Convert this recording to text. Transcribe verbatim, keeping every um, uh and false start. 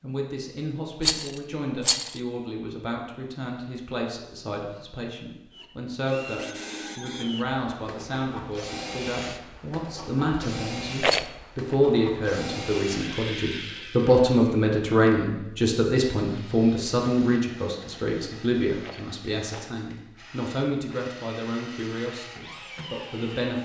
And with this inhospitable rejoinder, the orderly was about to return to his place at the side of his patient, when Servadac, who had been roused by the sound of voices, called out, "What's the matter, damsel?" Before the occurrence of the recent prodigy, the bottom of the Mediterranean, just at this point, formed a sudden ridge across the Straits of Libya, it must be ascertained, not only to gratify their own curiosity, but for the benefit